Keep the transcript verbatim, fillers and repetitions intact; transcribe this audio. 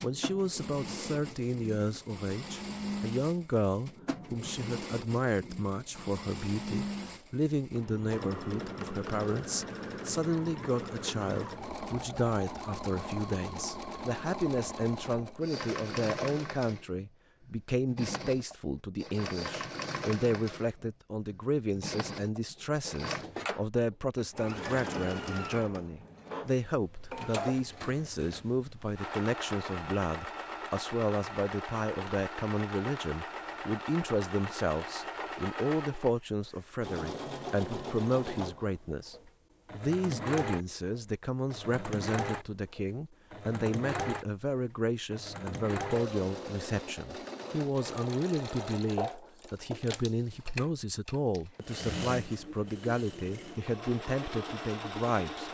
When she was about thirteen years of age, a young girl whom she had admired much for her beauty, living in the neighborhood of her parents, suddenly got a child, which died after a few days. The happiness and tranquillity of their own country became distasteful to the English when they reflected on the grievances and distresses of their Protestant brethren in Germany. They hoped that these princes, moved by the connections of blood, as well as by the tie of their common religion, would interest themselves in all the fortunes of Frederick and would promote his greatness. These grievances the commons represented to the king, and they met with a very gracious and very cordial reception. He was unwilling to believe that he had been in hypnosis at all. To supply his prodigality, he had been tempted to take bribes